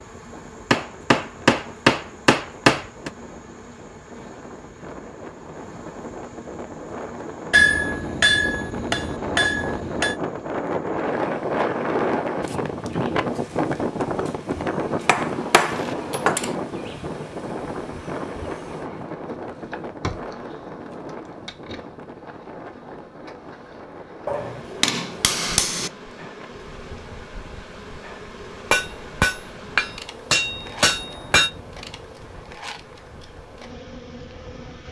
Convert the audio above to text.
(no speech)